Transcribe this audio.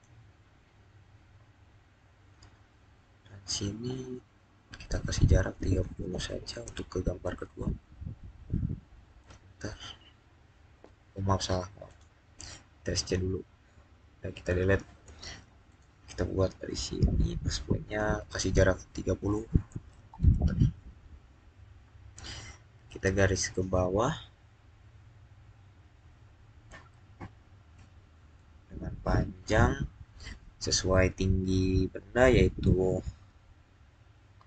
Dan sini kita kasih jarak 30 saja untuk ke gambar kedua. Bentar. Oh, maaf salah. Tesnya dulu. Nah, kita delete. Kita buat dari sini plus poinnya, kasih jarak 30. Kita garis ke bawah dengan panjang sesuai tinggi benda, yaitu